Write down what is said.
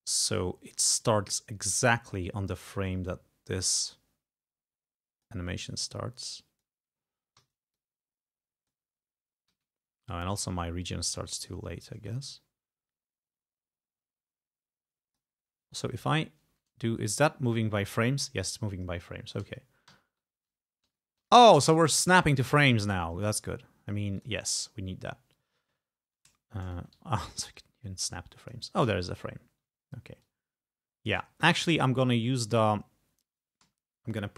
So it starts exactly on the frame that this animation starts. Oh, and also my region starts too late, I guess. So if I do, is that moving by frames? Yes, it's moving by frames. Okay. Oh, so we're snapping to frames now. That's good. I mean, yes, we need that. So I can even snap to frames. Oh, there is a frame. Okay. Yeah, actually, I'm gonna use the. I'm gonna